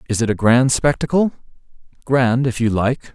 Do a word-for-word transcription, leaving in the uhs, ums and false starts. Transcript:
Is it a grand spectacle? Grand, if you like,